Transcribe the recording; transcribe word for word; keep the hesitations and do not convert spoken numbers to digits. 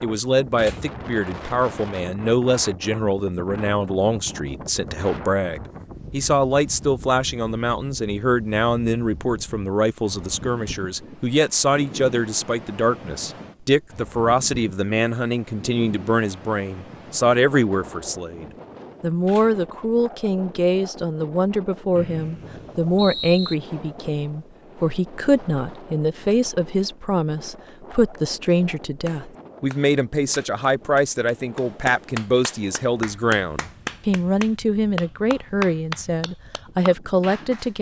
It was led by a thick-bearded, powerful man, no less a general than the renowned Longstreet, sent to help Bragg. He saw lights still flashing on the mountains, and he heard now and then reports from the rifles of the skirmishers, who yet sought each other despite the darkness. Dick, the ferocity of the man-hunting continuing to burn his brain, sought everywhere for Slade. The more the cruel king gazed on the wonder before him, the more angry he became, for he could not, in the face of his promise, put the stranger to death. "We've made him pay such a high price that I think old Pap can boast he has held his ground." Came running to him in a great hurry and said, "I have collected together